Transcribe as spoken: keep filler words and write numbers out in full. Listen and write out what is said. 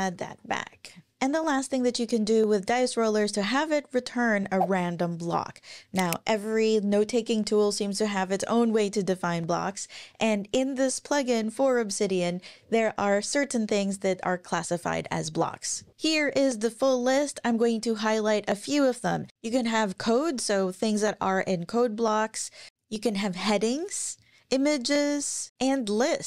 add that back. And the last thing that you can do with dice roller is to have it return a random block. Now, every note-taking tool seems to have its own way to define blocks, and in this plugin for Obsidian, there are certain things that are classified as blocks. Here is the full list. I'm going to highlight a few of them. You can have code, so things that are in code blocks. You can have headings, images, and lists.